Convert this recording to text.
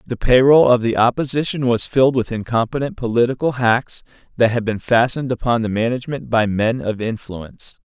The payroll of the opposition was filled with incompetent political hacks that had been fastened upon the management by men of influence.